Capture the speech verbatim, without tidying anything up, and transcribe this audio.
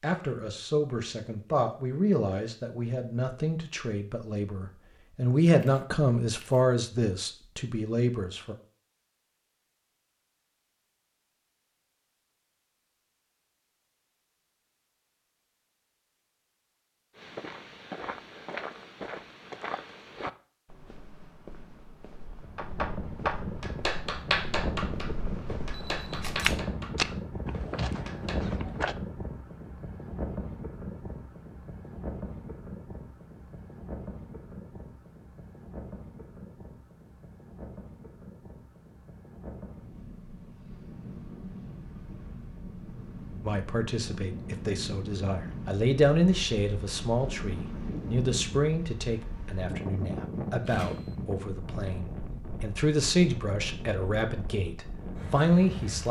After a sober second thought, we realized that we had nothing to trade but labor, and we had not come as far as this to be laborers for might participate if they so desire. I lay down in the shade of a small tree near the spring to take an afternoon nap, about over the plain, and through the sagebrush at a rapid gait. Finally, he slid